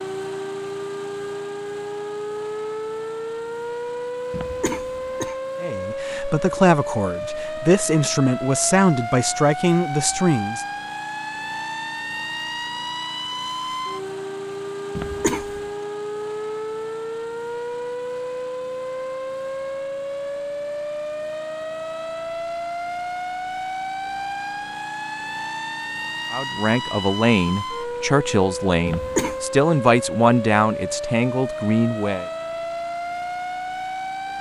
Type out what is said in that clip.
But the clavichord. This instrument was sounded by striking the strings. Rank of a lane, Churchill's Lane, still invites one down its tangled green way.